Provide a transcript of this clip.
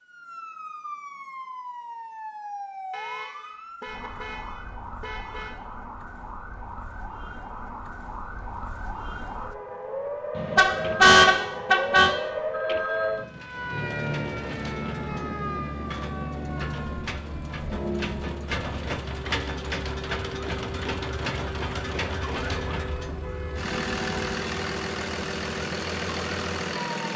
(no speech)